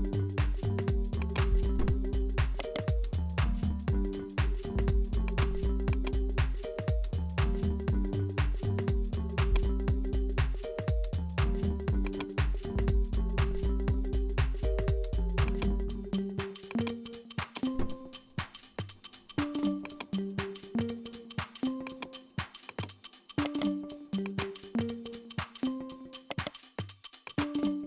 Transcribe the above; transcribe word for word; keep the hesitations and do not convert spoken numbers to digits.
(no speech)